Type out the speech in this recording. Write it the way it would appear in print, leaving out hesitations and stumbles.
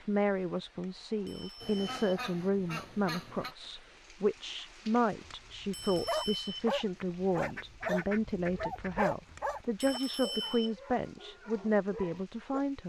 Mary was concealed in a certain room at Manor Cross, which might, she thought, be sufficiently warmed and ventilated for health. The judges of the Queen's Bench would never be able to find her.